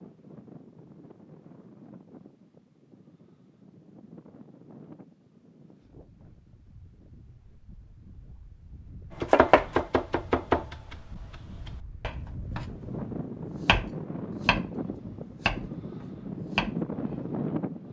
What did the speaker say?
(no speech)